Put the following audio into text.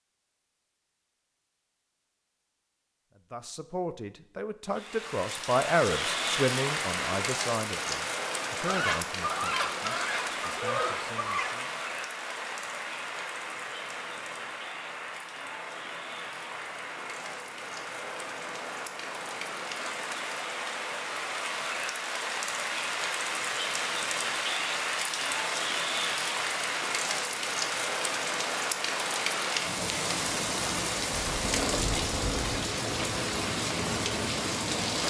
Thus supported, they were tugged across by Arabs swimming on either side of them. A third item of consciousness is that of seeing the sea.